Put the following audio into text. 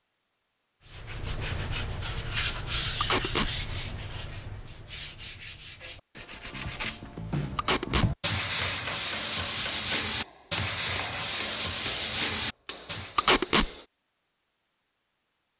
(no speech)